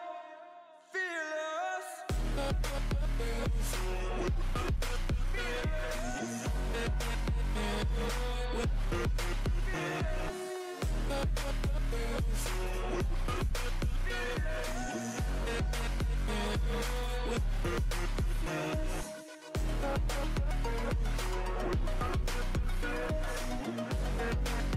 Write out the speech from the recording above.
(no speech)